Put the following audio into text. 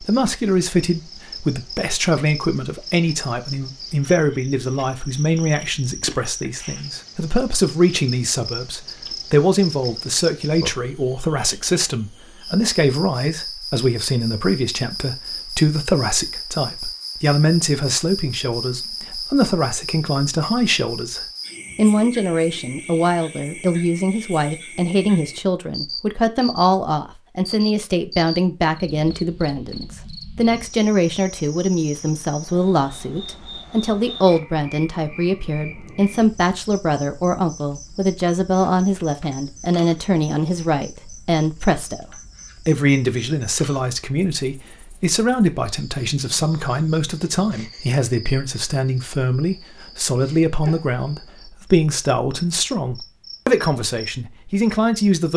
The Muscular is fitted with the best travelling equipment of any type and invariably lives a life whose main reactions express these things. For the purpose of reaching these suburbs, there was involved the circulatory or thoracic system, and this gave rise, as we have seen in the previous chapter, to the thoracic type. The Alimentive has sloping shoulders, and the thoracic inclines to high shoulders. In one generation, a wilder, ill-using his wife and hating his children, would cut them all off and send the estate bounding back again to the Brandons. The next generation or two would amuse themselves with a lawsuit, until the old Brandon type reappeared in some bachelor brother or uncle with a Jezebel on his left hand and an attorney on his right, and presto. Every individual in a civilized community is surrounded by temptations of some kind most of the time. He has the appearance of standing firmly, solidly upon the ground, of being stalwart and strong. In private conversation, he's inclined to use the